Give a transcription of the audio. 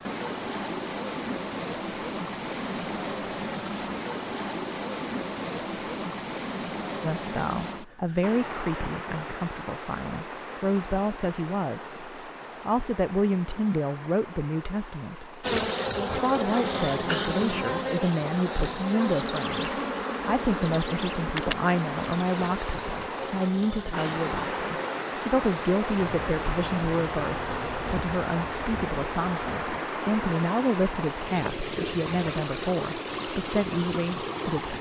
Rosebell. A very creepy, uncomfortable silence. Rosebell says he was. Also that William Tyndale wrote the New Testament. Claude White says a glacier is a man who puts in window frames. I think the most interesting people I know are my rock people, and I mean to tell you about them. She felt as guilty as if their positions were reversed, but to her unspeakable astonishment, Anthony not only lifted his cap, which he had never done before, but said easily, "It is